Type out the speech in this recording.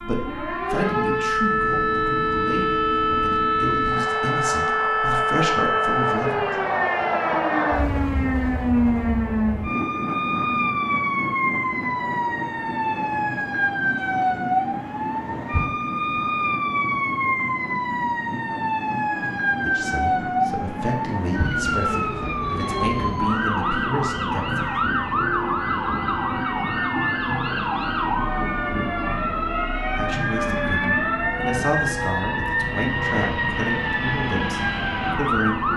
But finding the true gold can be laid and ill-used innocent with a fresh heart full of love. So affectingly expressive, and its anchor being in the purest depth of it. Action wasted vigor, and I saw the scar with its white trap cutting through her lips, quivering